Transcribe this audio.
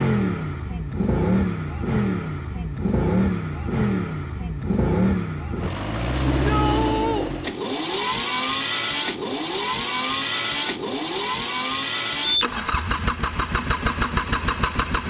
(no speech)